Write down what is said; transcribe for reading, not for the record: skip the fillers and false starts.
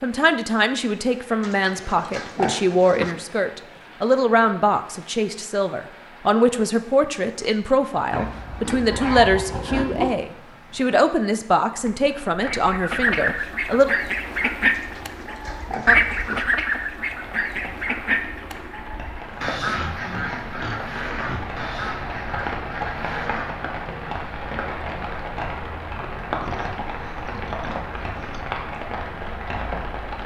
From time to time she would take from a man's pocket, which she wore in her skirt, a little round box of chased silver, on which was her portrait in profile, between the two letters Q.A. She would open this box and take from it, on her finger, a little...